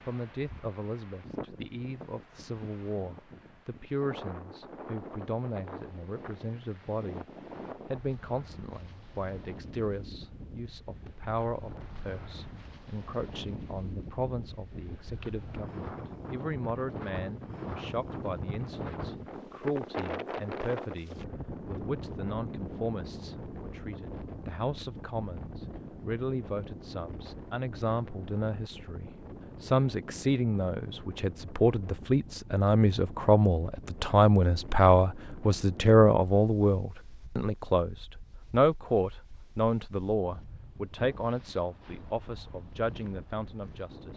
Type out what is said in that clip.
From the death of Elizabeth to the eve of the Civil War, the Puritans, who predominated in the representative body, had been constantly, by a dexterous use of the power of the purse, encroaching on the province of the executive government. Every moderate man was shocked by the insolence, cruelty, and perfidy with which the Nonconformists were treated. The House of Commons readily voted sums unexampled in our history, sums exceeding those which had supported the fleets and armies of Cromwell at the time when his power was the terror of all the world. Closed. No court known to the law would take on itself the office of judging the fountain of justice.